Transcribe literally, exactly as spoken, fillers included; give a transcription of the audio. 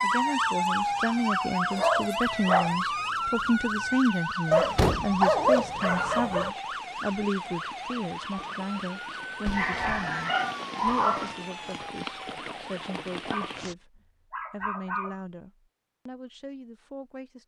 Again I saw him standing at the entrance to the betting rooms, talking to the same gentleman, and his face turned savage, I believe with fear as much as anger, when he determined. No officers of justice searching for a fugitive ever made a louder. And I will show you the four greatest